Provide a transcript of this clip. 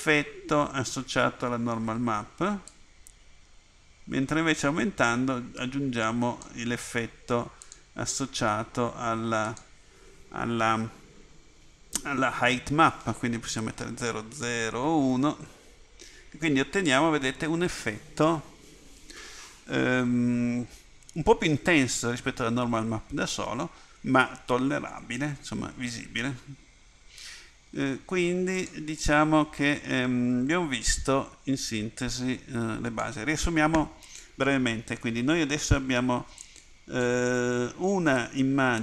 effetto associato alla normal map, mentre invece aumentando aggiungiamo l'effetto associato alla height map, quindi possiamo mettere 0, 0, 1, e quindi otteniamo, vedete, un effetto un po' più intenso rispetto alla normal map da solo, ma tollerabile, insomma visibile. Quindi diciamo che abbiamo visto in sintesi le basi. Riassumiamo brevemente. Quindi noi adesso abbiamo una immagine